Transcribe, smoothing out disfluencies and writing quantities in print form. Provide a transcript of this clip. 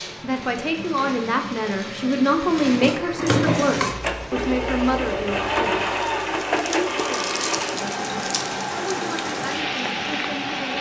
that by taking on in that manner she would not only make her sister worse, but make her mother-in-law too. How would you like to add anything to this, Lady Helena?